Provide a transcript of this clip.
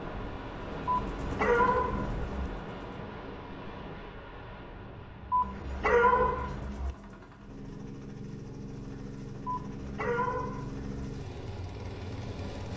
(no speech)